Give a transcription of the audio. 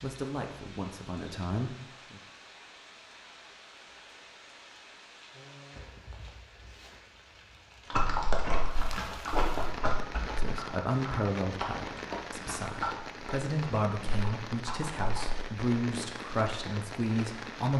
was delightful once upon a time. Of unparalleled power subside. President Barbicane reached his house, bruised, crushed, and squeezed almost